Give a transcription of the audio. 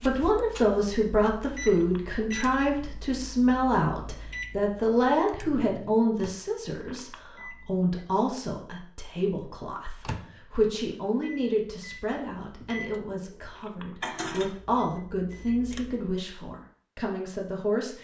But one of those who brought the food contrived to smell out that the lad who had owned the scissors owned also a tablecloth, which he only needed to spread out, and it was covered with all good things he could wish for. "Coming", said the horse.